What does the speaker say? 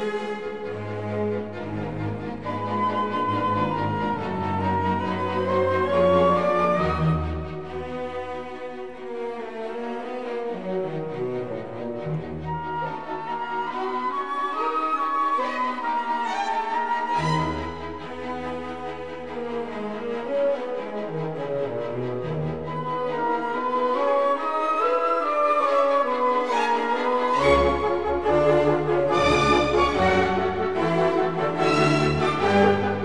(no speech)